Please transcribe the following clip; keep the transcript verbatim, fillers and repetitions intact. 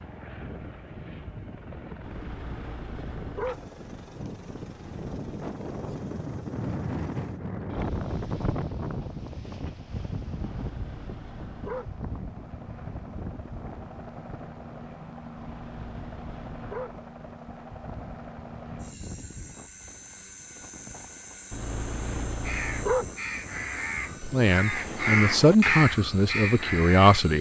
Land, and the sudden consciousness of a curiosity.